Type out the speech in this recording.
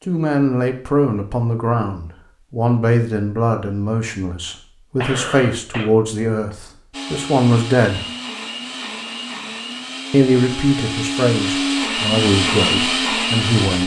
2 men lay prone upon the ground, one bathed in blood and motionless, with his face towards the earth. This one was dead. He repeated his phrase, "I will go," and he went.